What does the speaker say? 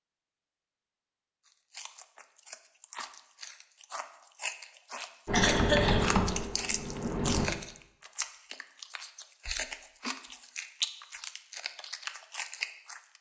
(no speech)